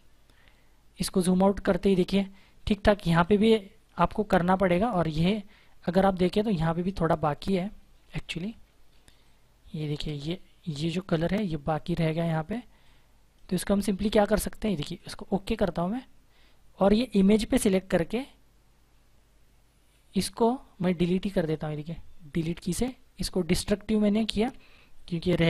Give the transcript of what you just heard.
इसको zoom out करते ही देखिए ठीक ठाक यहाँ पे भी आपको करना पड़ेगा। और ये अगर आप देखें तो यहाँ पे भी थोड़ा बाकी है एक्चुअली। ये देखिए ये जो कलर है ये बाकी रह गया यहाँ पे। तो इसको हम सिंपली क्या कर सकते हैं, देखिए इसको ओके करता हूँ मैं और ये इमेज पे सिलेक्ट करके इसको मैं डिलीट ही कर देता हूँ। देखिए डिलीट की से इसको डिस्ट्रक्टिव मैंने किया क्योंकि ये रह